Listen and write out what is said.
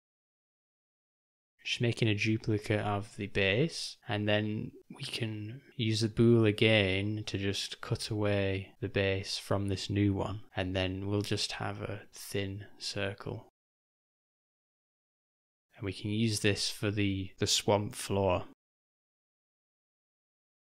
Just making a duplicate of the base, and then we can use the bool again to just cut away the base from this new one, and then we'll just have a thin circle. And we can use this for the swamp floor.